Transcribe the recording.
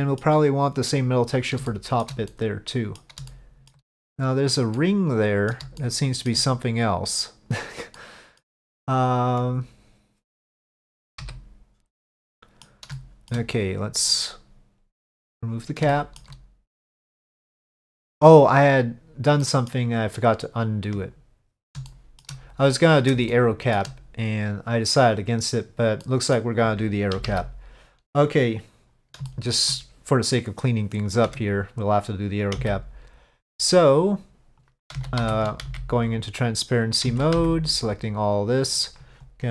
And we'll probably want the same metal texture for the top bit there too. Now there's a ring there that seems to be something else. Okay, let's remove the cap. Oh, I had done something and I forgot to undo it. I was gonna do the arrow cap and I decided against it, but looks like we're gonna do the arrow cap. Okay, just for the sake of cleaning things up here, we'll have to do the arrow cap. So, going into transparency mode, selecting all this.